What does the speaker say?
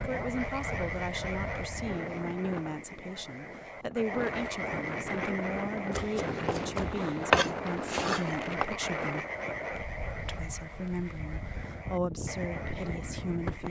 for it was impossible that I should not perceive in my new emancipation that they were each of them something more and greater than the two beings I had once ignorantly pictured them. Twice half remembering, O absurd, piteous human